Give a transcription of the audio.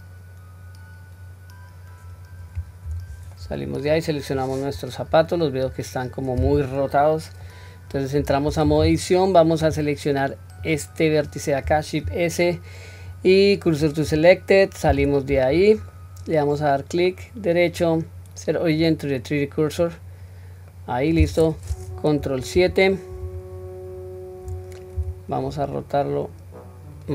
Salimos de ahí, seleccionamos nuestros zapatos, los veo que están como muy rotados. Entonces entramos a modo edición, vamos a seleccionar este vértice de acá, Shift S y Cursor to Selected, salimos de ahí, le vamos a dar clic derecho, Set Origin to the 3D Cursor, ahí listo, Control 7, vamos a rotarlo